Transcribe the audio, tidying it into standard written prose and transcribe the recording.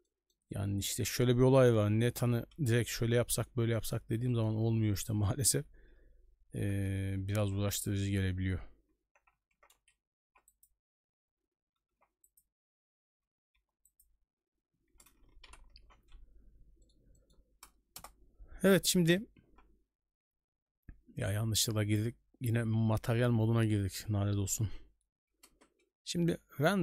Yani işte şöyle bir olay var. Netan'ı direkt şöyle yapsak böyle yapsak dediğim zaman olmuyor işte maalesef. Biraz uğraştırıcı gelebiliyor. Evet, şimdi ya yanlışlıkla girdik. Yine materyal moduna girdik. Lanet olsun. Şimdi render